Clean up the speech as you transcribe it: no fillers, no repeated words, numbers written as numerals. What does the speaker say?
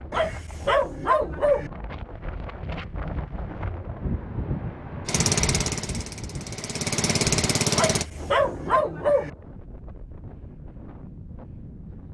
(no speech)